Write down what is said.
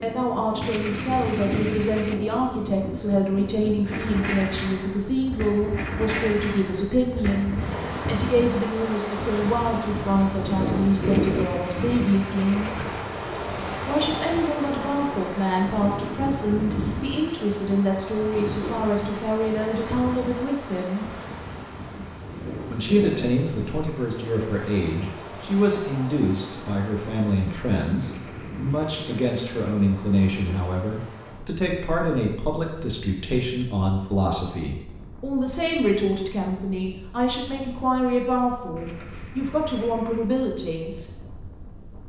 And now Archdeacon himself has represented the architects who held a retaining fee in connection with the cathedral, was called to give his opinion, and he gave them almost the same words which once had uttered used 24 hours previously. Why should anyone but Bartholomew man, past or present, be interested in that story so far as to carry an old account of it with him? When she had attained the 21st year of her age, she was induced by her family and friends, much against her own inclination, however, to take part in a public disputation on philosophy. All the same, retorted Campany, I should make inquiry at Bartholomew. You've got to warn probabilities.